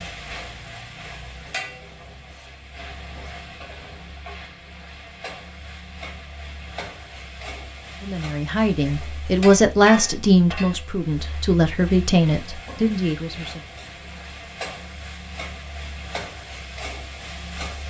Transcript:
Preliminary hiding, it was at last deemed most prudent to let her retain it. Indeed was her